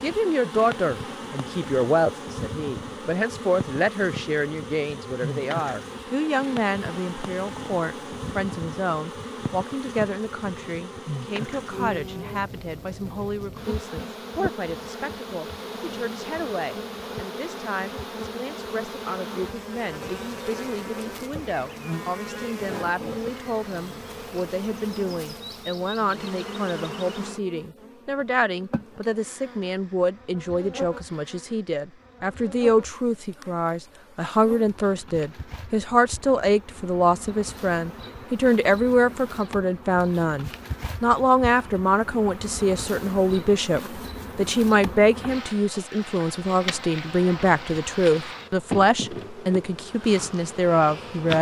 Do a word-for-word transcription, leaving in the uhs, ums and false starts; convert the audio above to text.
Give him your daughter, and keep your wealth, said he, but henceforth let her share in your gains, whatever they are. Two young men of the imperial court, friends of his own, walking together in the country, came to a cottage inhabited by some holy recluses. Horrified at the spectacle, he turned his head away, and this time his glance rested on a group of men digging busily beneath the window. Augustine then laughingly told him what they had been doing, and went on to make fun of the whole proceeding, never doubting but that the sick man would enjoy the joke as much as he did. After thee, O truth, he cries, I hungered and thirsted. His heart still ached for the loss of his friend. He turned everywhere for comfort and found none. Not long after, Monica went to see a certain holy bishop, that she might beg him to use his influence with Augustine to bring him back to the truth, the flesh, and the concupiscence thereof, he read.